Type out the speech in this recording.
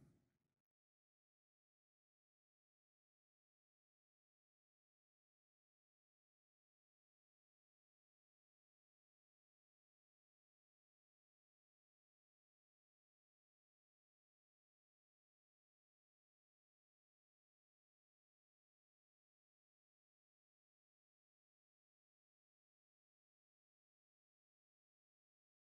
(no speech)